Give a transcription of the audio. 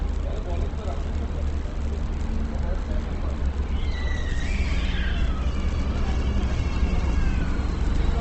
(no speech)